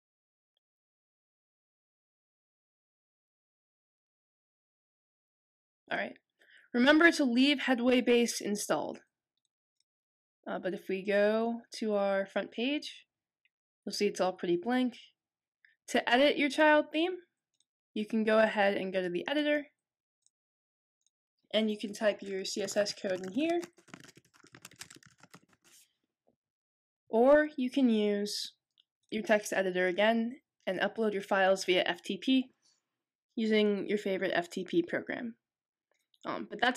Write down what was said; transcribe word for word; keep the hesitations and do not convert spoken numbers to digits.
Alright. Remember to leave Headway Base installed. Uh, but if we go to our front page, you'll see it's all pretty blank. To edit your child theme, you can go ahead and go to the editor, and you can type your C S S code in here, or you can use your text editor again and upload your files via F T P using your favorite F T P program. Um, but that's